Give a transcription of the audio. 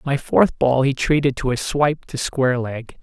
My fourth ball he treated to a swipe to square leg.